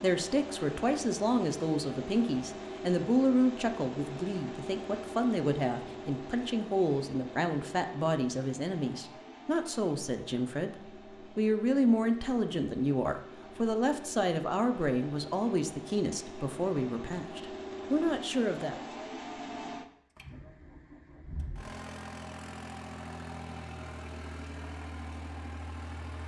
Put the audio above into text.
Their sticks were twice as long as those of the Pinkies, and the Boolaroo chuckled with glee to think what fun they would have in punching holes in the round fat bodies of his enemies. "Not so," said Jimfred. "We are really more intelligent than you are, for the left side of our brain was always the keenest before we were patched." "We're not sure of that."